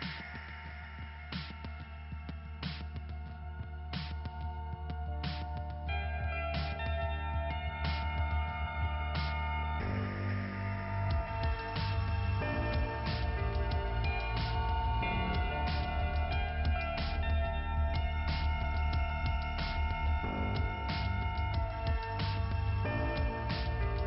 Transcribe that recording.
(no speech)